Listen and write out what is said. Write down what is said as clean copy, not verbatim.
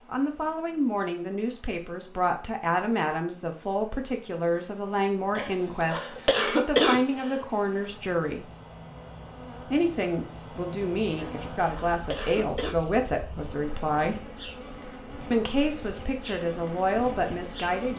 On the following morning, the newspapers brought to Adam Adams the full particulars of the Langmore inquest with the finding of the coroner's jury. "Anything will do me if you've got a glass of ale to go with it," was the reply. When Case was pictured as a loyal but misguided